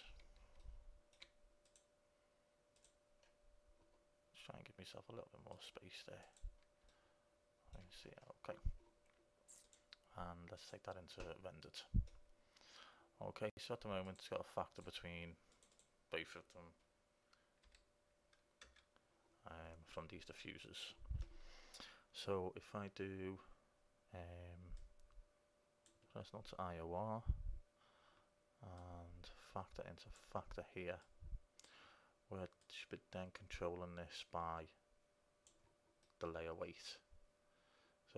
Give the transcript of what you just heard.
Try and give myself a little bit more space there. I can see, okay. And let's take that into rendered. Okay, so at the moment it's got a factor between both of them from these diffusers. So if I do personal to IOR and factor into factor here, we're then controlling this by the layer weight.